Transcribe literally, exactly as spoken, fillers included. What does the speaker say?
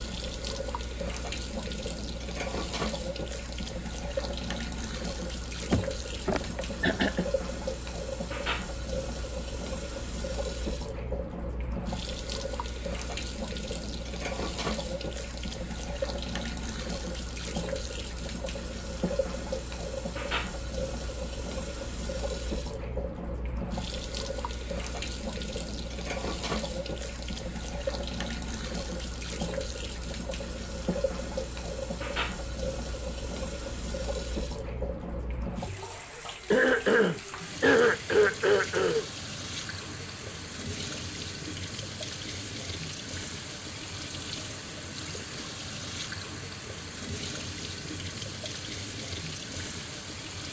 (no speech)